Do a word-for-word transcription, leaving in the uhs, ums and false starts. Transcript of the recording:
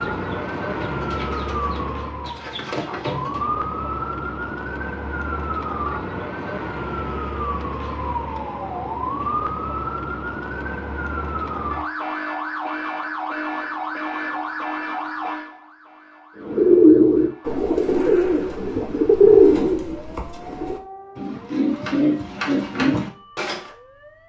(no speech)